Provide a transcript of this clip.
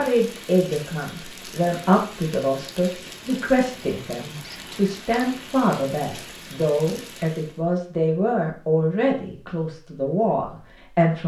Ebbe Khan ran up to the rosters, requesting them to stand farther back, though, as it was, they were already close to the wall, and